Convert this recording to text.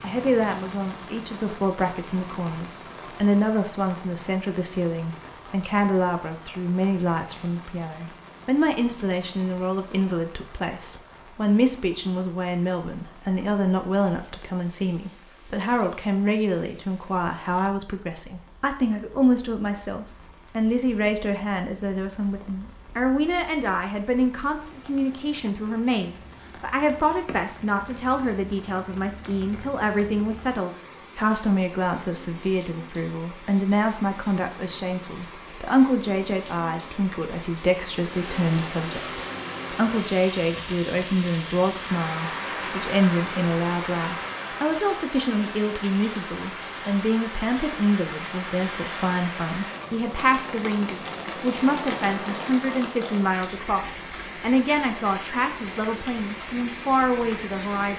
A heavy lamp was on each of the 4 brackets in the corners, and another swung from the centre of the ceiling, and candelabra threw many lights from the piano. When my installation in the role of invalid took place, one Miss Beecham was away in Melbourne, and the other not well enough to come and see me, but Harold came regularly to inquire how I was progressing. I think I could almost do it myself, and Lizzie raised her hand as though there was some weapon. Arowena and I had been in constant communication through her maid, but I had thought it best not to tell her the details of my scheme till everything was settled. Cast on me a glance of severe disapproval, and denounced my conduct as shameful, but Uncle JJ's eyes twinkled as he dexterously turned the subject. Uncle JJ's beard opened in a broad smile, which ended in a loud laugh. I was not sufficiently ill to be miserable, and being a pampered invalid was therefore fine fun. We had passed the ranges, which must have been 350 miles across, and again I saw a tract of level plains coming far away to the horizon.